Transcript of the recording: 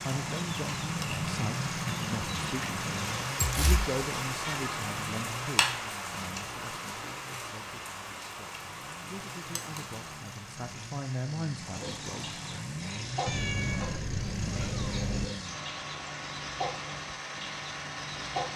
and then Johnson south to North Street. We would go on the sunny side of London Bridge, visited the other block having satisfying their minds by this road.